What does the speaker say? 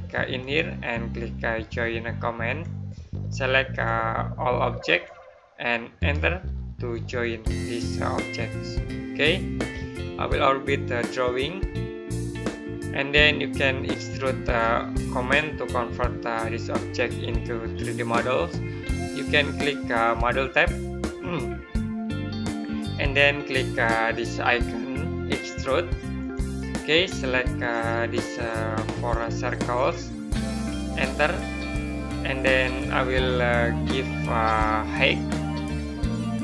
in here and click join a comment. Select all object and enter to join these objects. Okay, I will orbit drawing, and then you can extrude comment to convert this object into 3D models. You can click model tab and then click this icon extrude. Okay, select this 4 circles, enter, and then I will give height